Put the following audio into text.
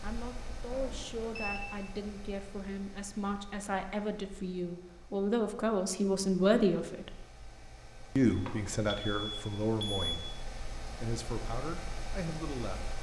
I'm not at all sure that I didn't care for him as much as I ever did for you, although of course he wasn't worthy of it. You being sent out here from Lower Moyne. And as for powder, I have little left.